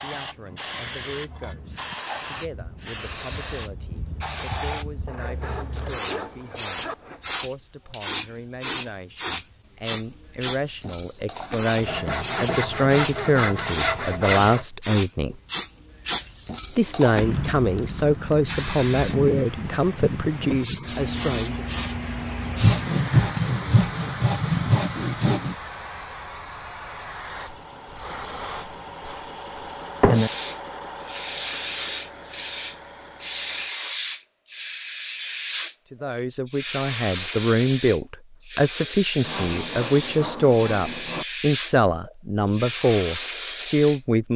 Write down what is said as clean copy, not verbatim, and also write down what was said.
the utterance of the word ghost, together with the probability that there was a neighbourhood story behind, forced upon her imagination an irrational explanation of the strange occurrences of the last evening. This name coming so close upon that word, comfort produced a strange... to those of which I had the room built, a sufficiency of which are stored up in cellar number 4, sealed with